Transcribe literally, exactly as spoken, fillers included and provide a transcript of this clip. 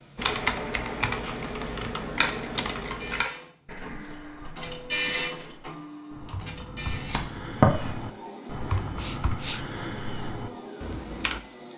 (no speech)